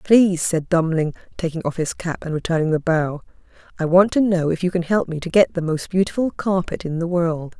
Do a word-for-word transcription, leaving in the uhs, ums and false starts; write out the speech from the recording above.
"Please," said Dummling, taking off his cap and returning the bow, "I want to know if you can help me to get the most beautiful carpet in the world."